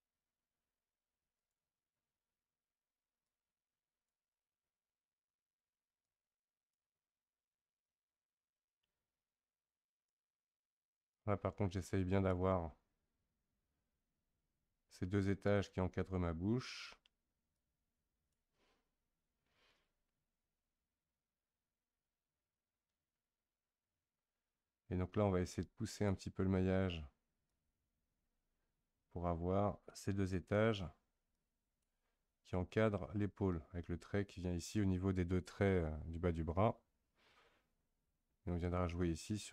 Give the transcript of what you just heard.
Là, par contre, j'essaye bien d'avoir ces 2 étages qui encadrent ma bouche. Et donc là, on va essayer de pousser un petit peu le maillage pour avoir ces 2 étages qui encadrent l'épaule, avec le trait qui vient ici au niveau des 2 traits du bas du bras. Et on viendra jouer ici sur